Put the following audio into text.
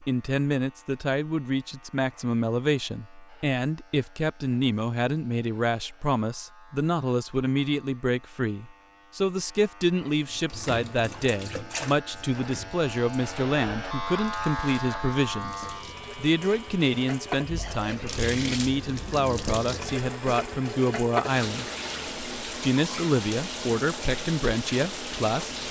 In 10 minutes the tide would reach its maximum elevation, and, if Captain Nemo hadn't made a rash promise, the Nautilus would immediately break free. So the skiff didn't leave shipside that day, much to the displeasure of Mr. Land, who couldn't complete his provisions. The adroit Canadian spent his time preparing the meat and flour products he had brought from Gueboroa Island. Finis Olivia, Order Pectenbranchia, Class